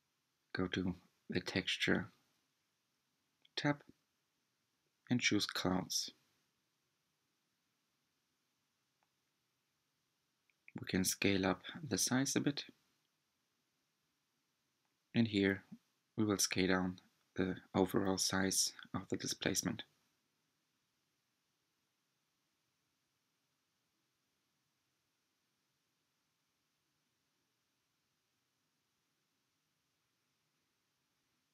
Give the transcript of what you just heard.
go to the Texture tab and choose Clouds. We can scale up the size a bit, and here we will scale down the overall size of the displacement.